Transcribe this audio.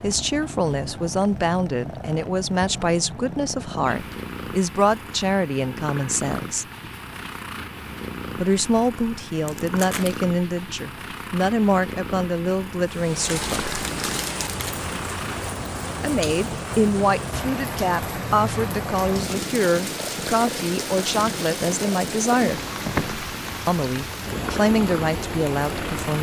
His cheerfulness was unbounded, and it was matched by his goodness of heart, his broad charity and common sense. But her small boot heel did not make an indenture, not a mark upon the little glittering surtout. A maid, in white fluted cap, offered the callers liqueur, coffee, or chocolate as they might desire. Amélie, claiming the right to be allowed to perform